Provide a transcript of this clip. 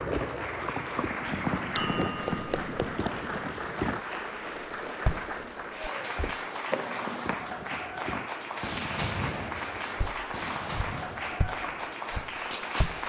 (no speech)